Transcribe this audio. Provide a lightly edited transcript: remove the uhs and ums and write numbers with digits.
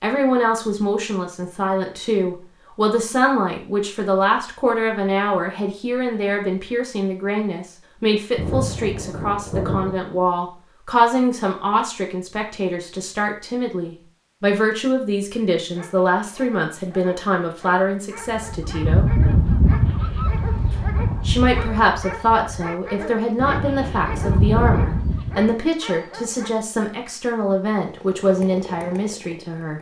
Everyone else was motionless and silent too, while the sunlight, which for the last quarter of an hour had here and there been piercing the grayness, made fitful streaks across the convent wall, causing some awe-stricken spectators to start timidly. By virtue of these conditions, the last 3 months had been a time of flattering success to Tito. She might perhaps have thought so if there had not been the facts of the armor, and the picture to suggest some external event which was an entire mystery to her.